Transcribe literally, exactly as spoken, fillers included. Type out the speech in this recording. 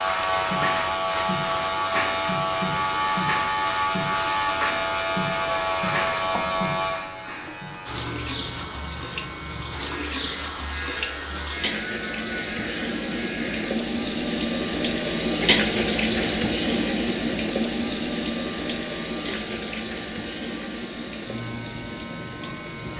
(no speech)